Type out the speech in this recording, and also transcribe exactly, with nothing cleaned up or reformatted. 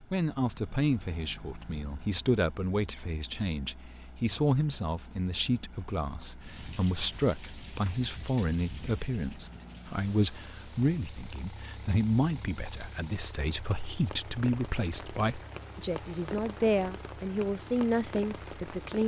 When, after paying for his short meal, he stood up and waited for his change, he saw himself in the sheet of glass and was struck by his foreign appearance. I was really thinking that it might be better at this stage for heat to be replaced by... Jet, it is not there, and he will see nothing but the clean